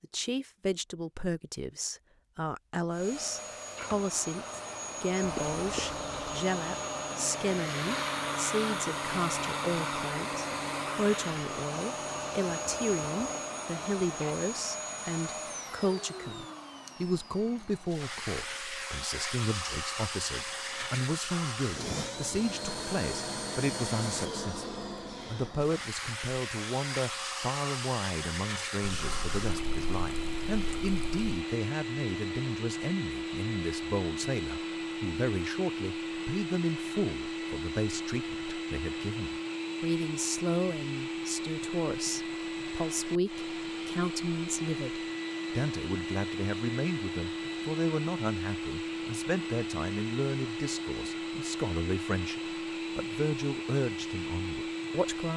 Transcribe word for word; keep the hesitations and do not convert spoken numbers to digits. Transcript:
The chief vegetable purgatives are aloes, colocynth, gamboge, jalap, scanine, seeds of castor oil plant, croton oil, elaterium, the hellebores, and colchicum. He was called before a court consisting of Drake's officers and was found guilty. The siege took place, but it was unsuccessful, and the poet was compelled to wander far and wide among strangers for the rest of his life. And indeed they had made a dangerous enemy in this bold sailor, who very shortly paid them in full for the base treatment they had given him. Breathing slow and stertorous, pulse weak, countenance livid. Dante would gladly have remained with them, for they were not unhappy and spent their time in learned discourse and scholarly friendship. But Virgil urged him onward. What